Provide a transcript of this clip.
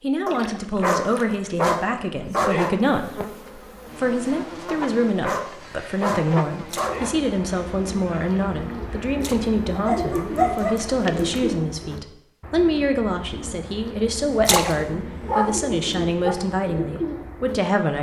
He now wanted to pull his over-hasty head back again, but he could not. For his neck, there was room enough, but for nothing more. He seated himself once more and nodded. The dream continued to haunt him, for he still had the shoes in his feet. "Lend me your galoshes," said he. "It is so wet in the garden, though the sun is shining most invitingly. Would to heaven I